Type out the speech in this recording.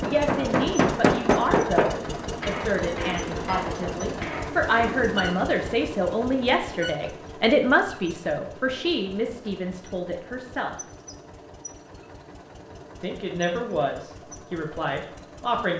"Yes, indeed, but you are, though," asserted Annie positively, "for I heard my mother say so only yesterday, and it must be so, for she, Miss Stevens, told it herself." "Think it never was," he replied, offering